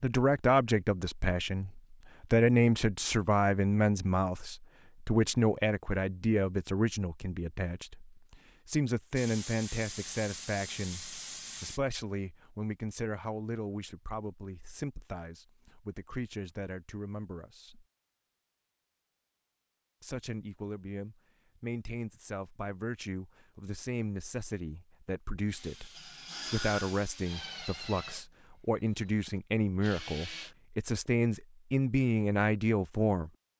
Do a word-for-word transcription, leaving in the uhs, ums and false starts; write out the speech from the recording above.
the direct object of this passion, that a name should survive in men's mouths, to which no adequate idea of its original can be attached, seems a thin and fantastic satisfaction, especially when we consider how little we should probably sympathize with the creatures that are to remember us. Such an equilibrium maintains itself by virtue of the same necessity that produced it. Without arresting the flux or introducing any miracle, it sustains in being an ideal form,